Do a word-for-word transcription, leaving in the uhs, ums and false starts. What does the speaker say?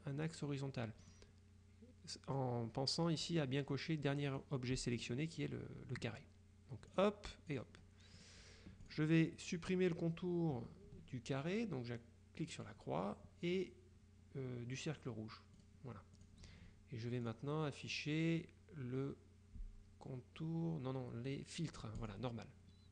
un axe horizontal, en pensant ici à bien cocher le dernier objet sélectionné qui est le, le carré. Donc hop et hop. Je vais supprimer le contour du carré, donc je clique sur la croix, et euh, du cercle rouge. Voilà. Et je vais maintenant afficher le contour, non, non, les filtres, voilà, normal.